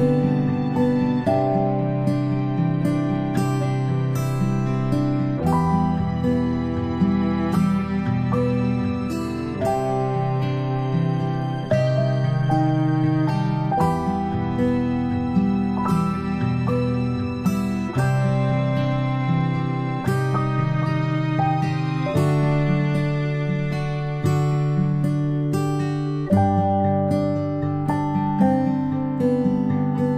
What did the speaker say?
(no speech)